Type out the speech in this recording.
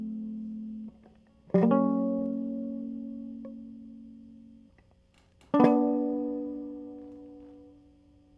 (no speech)